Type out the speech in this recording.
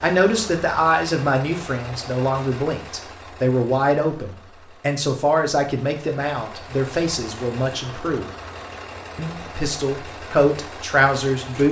I noticed that the eyes of my new friends no longer blinked. They were wide open, and so far as I could make them out, their faces were much improved. Pistol, coat, trousers, boots,